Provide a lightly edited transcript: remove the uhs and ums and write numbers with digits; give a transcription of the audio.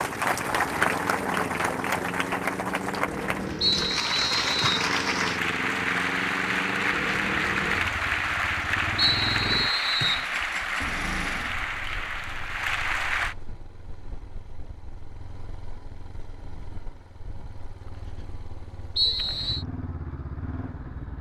(no speech)